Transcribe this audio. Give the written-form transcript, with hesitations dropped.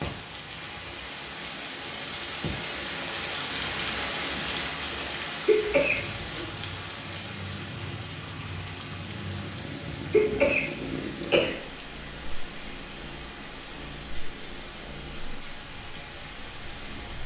(no speech)